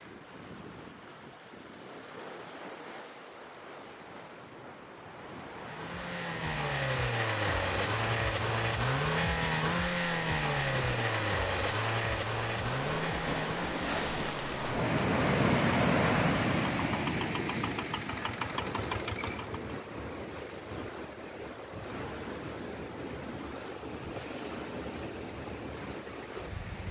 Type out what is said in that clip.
(no speech)